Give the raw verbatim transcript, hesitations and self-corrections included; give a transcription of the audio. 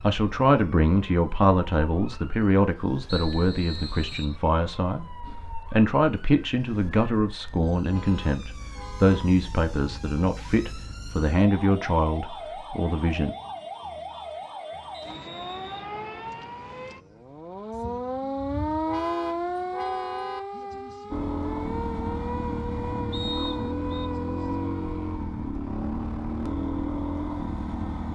I shall try to bring to your parlour tables the periodicals that are worthy of the Christian fireside, and try to pitch into the gutter of scorn and contempt those newspapers that are not fit for the hand of your child or the vision.